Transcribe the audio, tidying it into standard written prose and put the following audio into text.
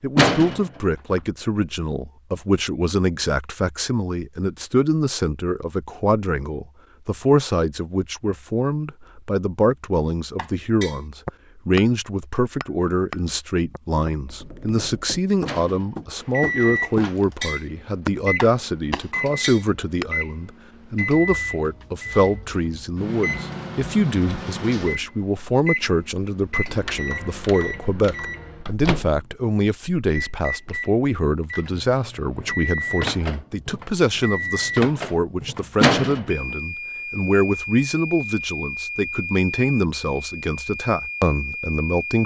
It was built of brick like its original, of which it was an exact facsimile, and it stood in the center of a quadrangle, the 4 sides of which were formed by the bark dwellings of the Hurons, ranged with perfect order in straight lines. In the succeeding autumn a small Iroquois war party had the audacity to cross over to the island and build a fort of felled trees in the woods. If you do as we wish, we will form a church under the protection of the fort at Quebec. And in fact, only a few days passed before we heard of the disaster which we had foreseen. They took possession of the stone fort which the French had abandoned, and where with reasonable vigilance they could maintain themselves against attack. And the melting